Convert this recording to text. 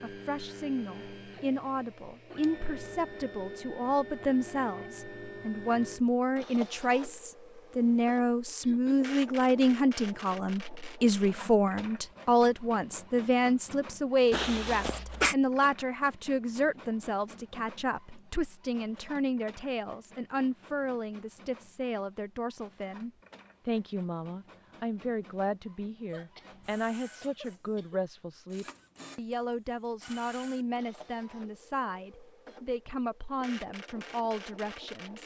a fresh signal, inaudible, imperceptible to all but themselves, and once more, in a trice, the narrow, smoothly gliding hunting column is reformed. All at once the van slips away from the rest, and the latter have to exert themselves to catch up, twisting and turning their tails and unfurling the stiff sail of their dorsal fin. Thank you, Mamma. I am very glad to be here, and I had such a good restful sleep. The yellow devils not only menace them from the side, they come upon them from all directions.